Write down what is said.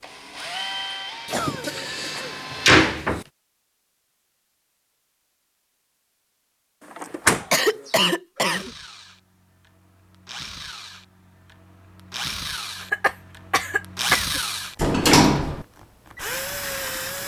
(no speech)